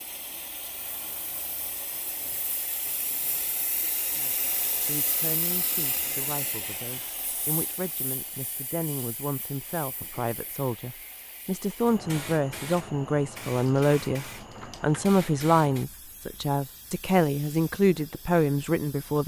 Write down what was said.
He Colonel-in-Chief of the Rifle Brigade, in which regiment Mr. Denning was once himself a private soldier. Mr. Thornton's verse is often graceful and melodious, and some of his lines, such as "To Kelly," has included the poems written before